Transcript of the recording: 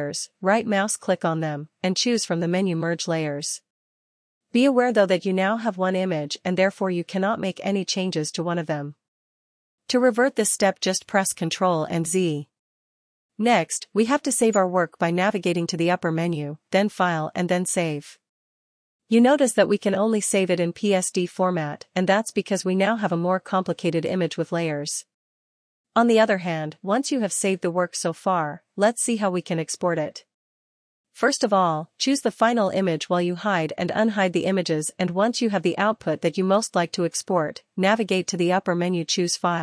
right mouse click on them, and choose from the menu Merge Layers. Be aware though that you now have one image and therefore you cannot make any changes to one of them. To revert this step, just press Ctrl and Z. Next, we have to save our work by navigating to the upper menu, then File and then Save. You notice that we can only save it in PSD format, and that's because we now have a more complicated image with layers. On the other hand, once you have saved the work so far, let's see how we can export it. First of all, choose the final image while you hide and unhide the images, and once you have the output that you most like to export, navigate to the upper menu, choose File.